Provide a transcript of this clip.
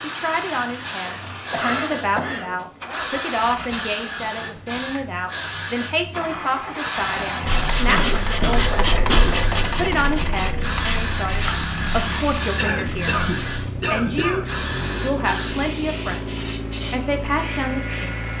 He tried it on his head, turned it about and about, took it off and gazed at it within and without, then hastily tossed it aside and, snatching his old waistcoat, put it on his head, and then started on. "Of course you'll bring her here. And you'll have plenty of friends," as they passed down the street.